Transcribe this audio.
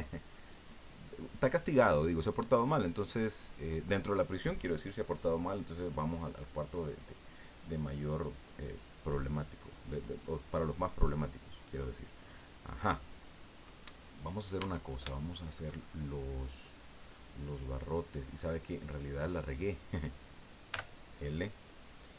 está castigado, digo, se ha portado mal. Entonces, dentro de la prisión, quiero decir, se ha portado mal. Entonces vamos al cuarto de mayor problemático, para los más problemáticos, quiero decir. Ajá. Vamos a hacer una cosa, vamos a hacer los barrotes. Y sabe que en realidad la regué. L.